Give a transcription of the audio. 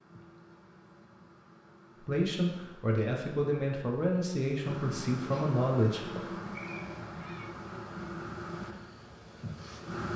Contemplation, or the ethical demand for renunciation, proceed from a knowledge